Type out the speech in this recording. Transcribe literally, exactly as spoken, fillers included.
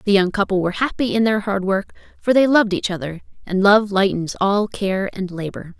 The young couple were happy in their hard work, for they loved each other, and love lightens all care and labor.